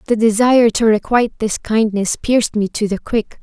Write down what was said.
The desire to requite this kindness pierced me to the quick.